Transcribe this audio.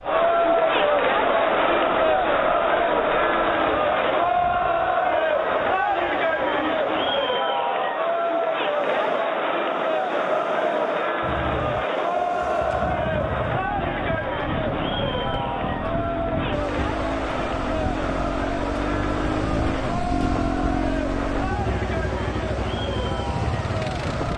(no speech)